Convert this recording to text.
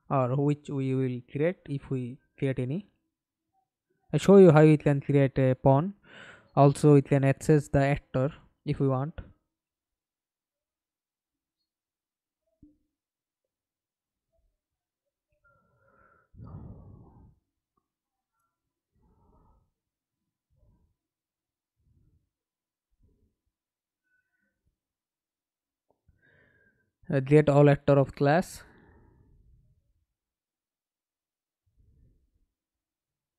or which we will create if we create any. I show you how you can create a pawn. Also we can access the actor if we want. Get all actor of class.